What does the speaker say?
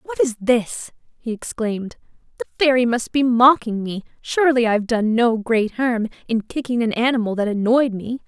"What is this?" he exclaimed. "The fairy must be mocking me. Surely I have done no great harm in kicking an animal that annoyed me."